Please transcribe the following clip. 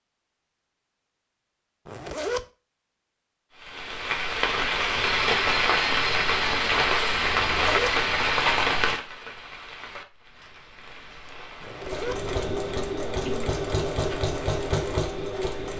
(no speech)